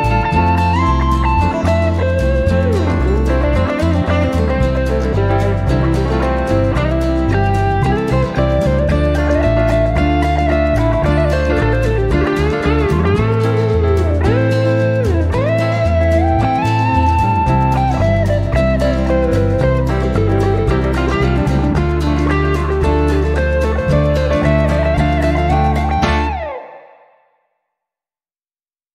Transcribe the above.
(no speech)